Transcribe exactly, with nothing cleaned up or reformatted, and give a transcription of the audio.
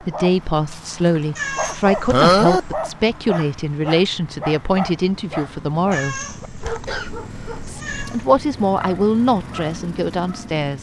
The day passed slowly, for I could not help but speculate in relation to the appointed interview for the morrow. And what is more, I will not dress and go downstairs.